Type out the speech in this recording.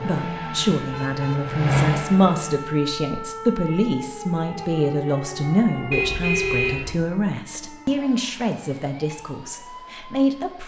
But surely Madame la Princesse must appreciate the police might be at a loss to know which housebreaker to arrest. Hearing shreds of their discourse made a